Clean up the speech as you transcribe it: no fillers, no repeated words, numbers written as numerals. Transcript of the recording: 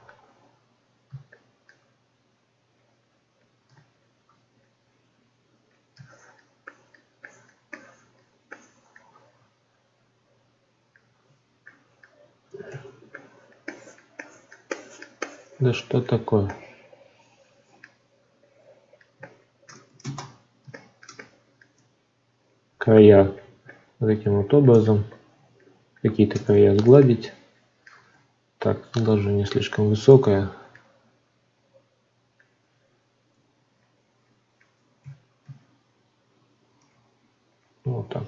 Да что такое? Края вот этим вот образом. Какие-то края сгладить. Так, даже не слишком высокая. Вот так.